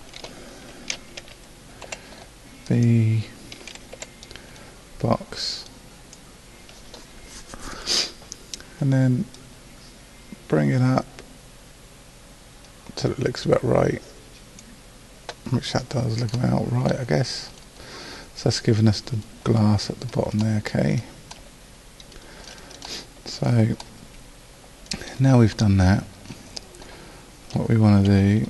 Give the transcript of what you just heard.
the box and then bring it up until it looks about right, which that does look about right, I guess. So that's giving us the glass at the bottom there. Okay, so now we've done that, what we want to do